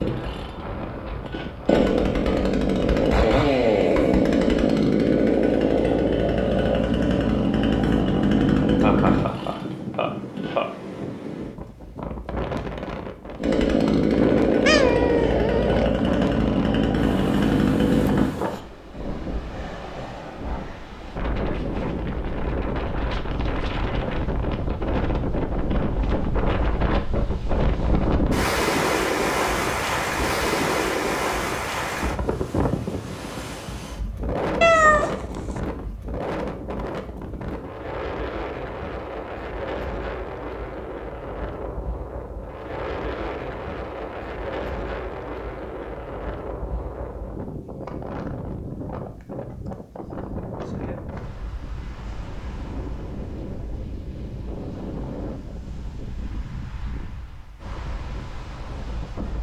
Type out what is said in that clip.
(no speech)